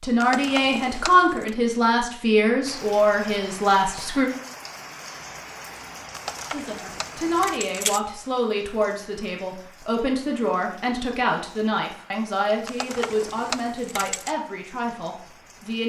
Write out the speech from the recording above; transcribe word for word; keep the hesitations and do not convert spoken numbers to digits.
Thénardier had conquered his last fears, or his last scruples. Thénardier walked slowly towards the table, opened the drawer, and took out the knife. Anxiety that was augmented by every trifle. The